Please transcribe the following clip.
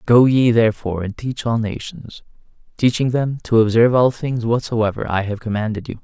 Go ye therefore and teach all nations, teaching them to observe all things whatsoever I have commanded you.